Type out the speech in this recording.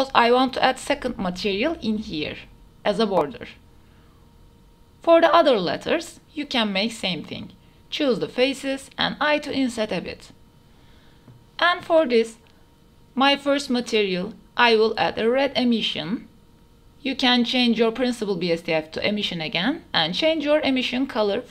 I want to add second material in here as a border. For the other letters, you can make same thing. Choose the faces and eye to inset a bit. And for this, my first material, I will add a red emission. You can change your Principled BSDF to emission again and change your emission color